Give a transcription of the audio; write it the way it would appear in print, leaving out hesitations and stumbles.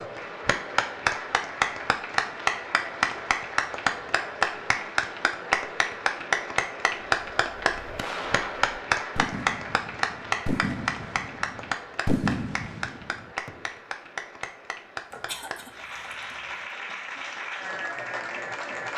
(no speech)